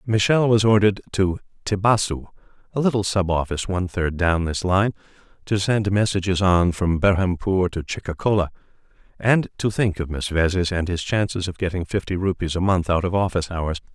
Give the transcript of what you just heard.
Michelle was ordered to Tibasu, a little sub-office 1/3 down this line, to send messages on from Berhampur to Chikakola, and to think of Miss Vezes and his chances of getting 50 rupees a month out of office hours.